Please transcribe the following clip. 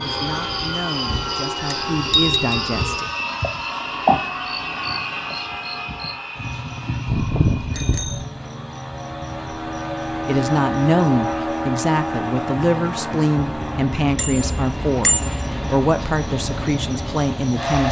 is not known just how food is digested. It is not known exactly what the liver, spleen, and pancreas are for, or what part their secretions play in the chemistry